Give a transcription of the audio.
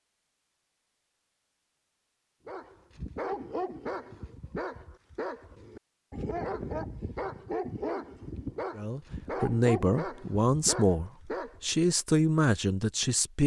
Well, her neighbor once more. She is to imagine that she speaks